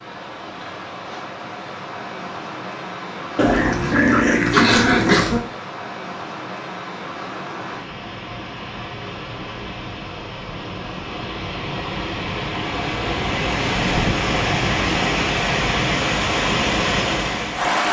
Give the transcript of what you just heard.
(no speech)